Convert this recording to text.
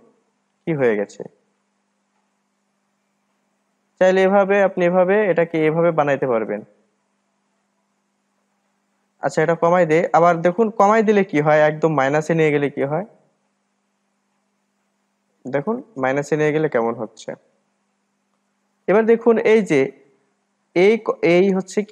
কি হয়ে গেছে। চাইলে এভাবে আপনি এভাবে এটাকে এভাবে বানাইতে পারবেন। আচ্ছা, এটা কমাই দে। আবার দেখুন কমাই দিলে কি হয়, একদম মাইনাসে নিয়ে গেলে কি হয়, দেখুন মাইনাসে নিয়ে গেলে কেমন হচ্ছে। এবার দেখুন এই যে এই হচ্ছে